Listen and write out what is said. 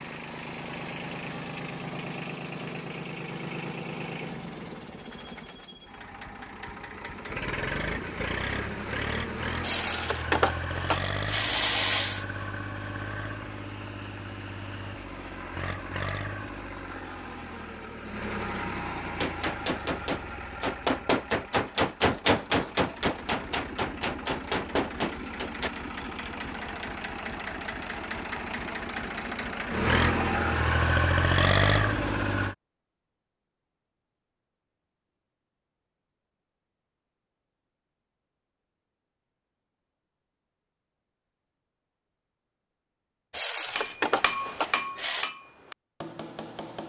(no speech)